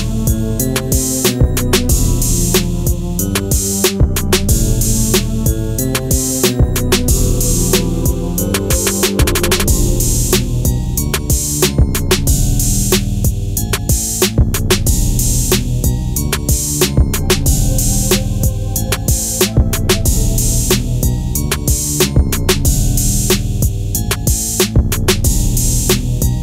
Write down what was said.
(no speech)